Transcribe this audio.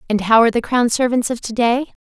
And how are the crown servants of today?